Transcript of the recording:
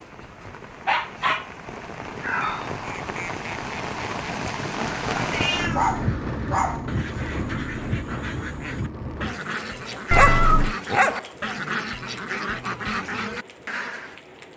(no speech)